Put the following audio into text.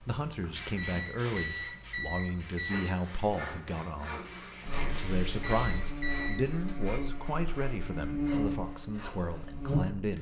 The hunters came back early, longing to see how Paul had got on. To their surprise, dinner was quite ready for them. So the fox and the squirrel then climbed in